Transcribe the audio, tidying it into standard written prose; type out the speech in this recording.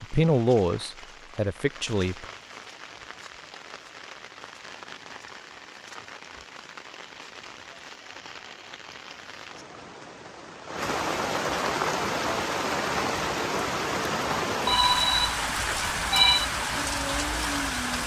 penal laws had effectually